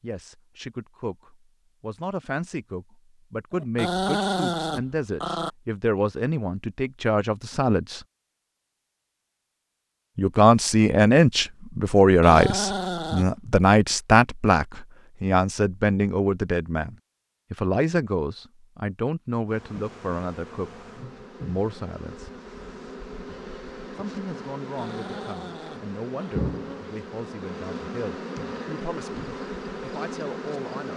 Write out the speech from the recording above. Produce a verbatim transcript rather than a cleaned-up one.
Yes, she could cook. Was not a fancy cook, but could make good soups and desserts if there was anyone to take charge of the salads. You can't see an inch before your eyes. The night's that black, he answered, bending over the dead man. If Eliza goes, I don't know where to look for another cook. More silence. Something has gone wrong with the car, and no wonder the way Halsey went down the hill. You promise me, if I tell all I know,